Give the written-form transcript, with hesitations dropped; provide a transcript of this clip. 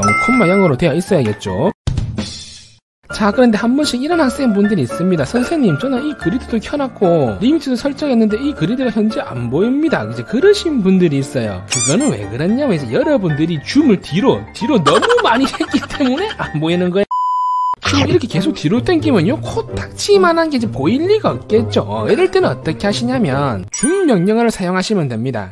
콤마형으로 되어 있어야겠죠. 자, 그런데 한 번씩 이런 학생분들이 있습니다. 선생님, 저는 이 그리드도 켜놨고 리미트도 설정했는데 이 그리드가 현재 안 보입니다. 이제 그러신 분들이 있어요. 그거는 왜 그랬냐면 이제 여러분들이 줌을 뒤로 너무 많이 했기 때문에 안 보이는 거예요. 이렇게 계속 뒤로 당기면요, 코딱지만한 게 이제 보일 리가 없겠죠. 이럴 때는 어떻게 하시냐면 줌 명령어를 사용하시면 됩니다.